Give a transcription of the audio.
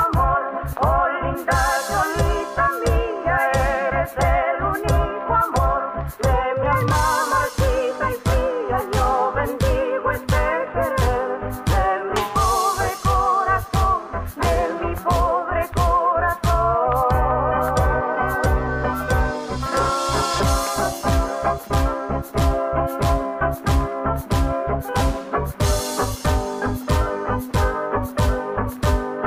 (no speech)